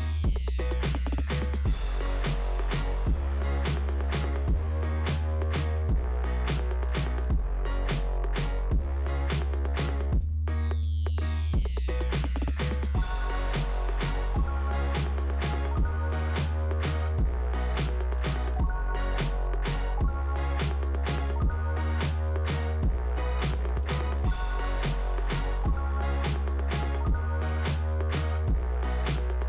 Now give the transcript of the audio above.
(no speech)